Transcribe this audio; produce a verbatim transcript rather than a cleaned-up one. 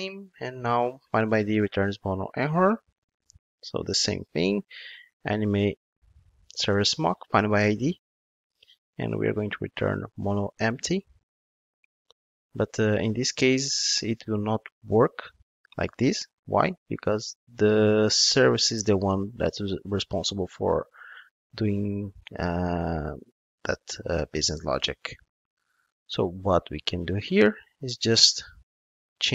and now find by D returns mono error. So the same thing, animate service mock find by I D, and we are going to return mono empty. But uh, in this case, it will not work like this. Why? Because the service is the one that's responsible for doing uh, that uh, business logic. So what we can do here is just